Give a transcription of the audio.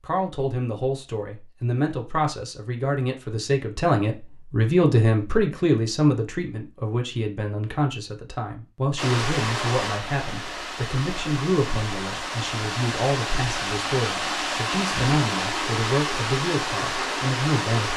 Carl told him the whole story, and the mental process of regarding it for the sake of telling it revealed to him pretty clearly some of the treatment of which he had been unconscious at the time. While she was waiting for what might happen, the conviction grew upon Lilith as she reviewed all the past of the story, that these phenomena were the work of the real Carl, and of no benefit.